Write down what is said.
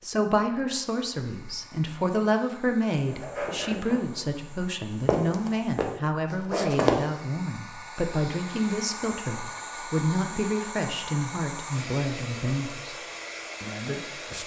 So by her sorceries, and for the love of her maid, she brewed such a potion that no man, however wearied and outworn, but by drinking this philtre, would not be refreshed in heart and blood and veins.